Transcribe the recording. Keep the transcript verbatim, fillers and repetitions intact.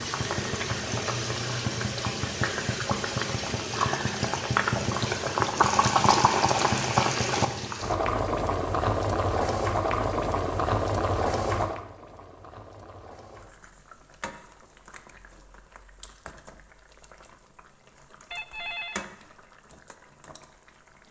(no speech)